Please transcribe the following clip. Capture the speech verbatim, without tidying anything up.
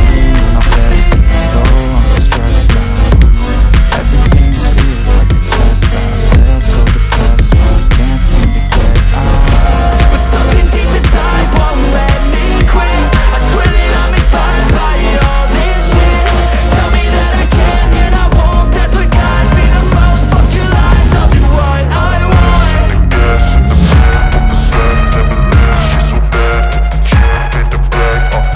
doing our best, even though I'm so stressed out. Everything just feels like a test. I feel so depressed, but I can't seem to get out. But something deep inside won't let me quit. I swear that I'm inspired by all this shit. Tell me that I can and I won't. That's what guides me the most. Fuck your lies, I'll do what I want. Gas in the tank, off the set, never leave. She's so bad, can't hit the bag off